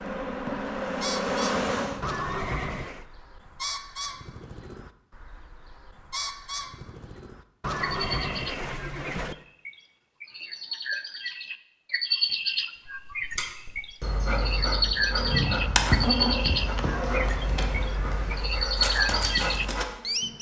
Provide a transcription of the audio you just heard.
(no speech)